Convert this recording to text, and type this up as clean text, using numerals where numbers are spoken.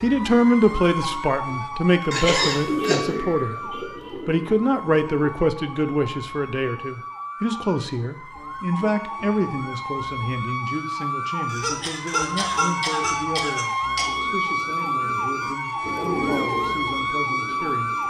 He determined to play the Spartan, to make the best of it and support her. But he could not write the requested good wishes for a day or two. It was close here. In fact, everything was close and handy in Jude's single chamber because there was not room for it to be otherwise. Suspicious landlady who had been unaware of Sue's unpleasant experience